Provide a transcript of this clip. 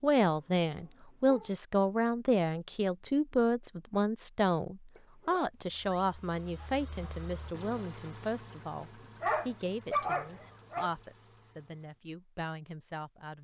Well, then, we'll just go around there and kill 2 birds with 1 stone. I ought to show off my new phaeton to Mr. Wilmington first of all. He gave it to me." "Office," said the nephew, bowing himself out of